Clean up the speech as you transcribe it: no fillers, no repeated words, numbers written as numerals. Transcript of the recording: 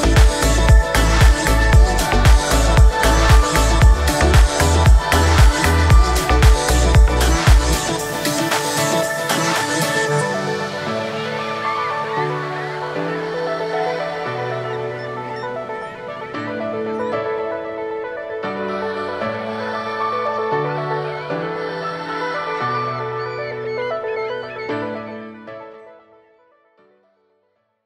(no speech)